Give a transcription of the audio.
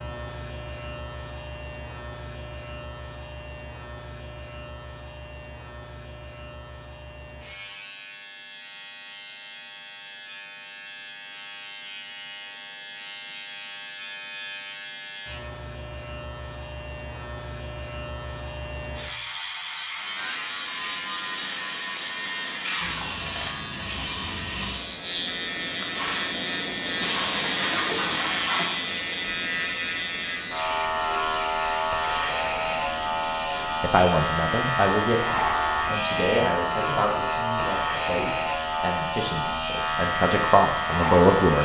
If I want another, I will give it. And today I will set about looking at safe and efficient and cut across on the bow of wood.